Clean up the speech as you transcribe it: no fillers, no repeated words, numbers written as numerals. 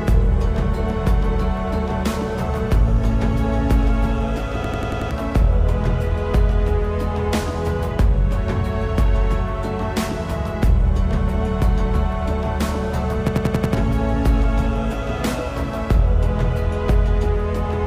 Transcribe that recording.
(no speech)